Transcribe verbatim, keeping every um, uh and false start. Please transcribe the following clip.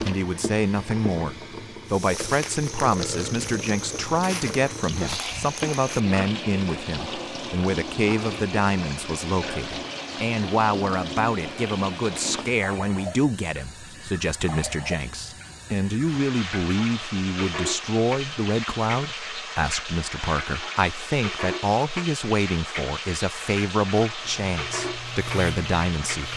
and he would say nothing more, though by threats and promises Mister Jenks tried to get from him something about the men in with him and where the Cave of the Diamonds was located. And while we're about it, give him a good scare when we do get him, suggested Mister Jenks. And do you really believe he would destroy the Red Cloud? Asked Mister Parker. I think that all he is waiting for is a favorable chance, declared the Diamond Seeker.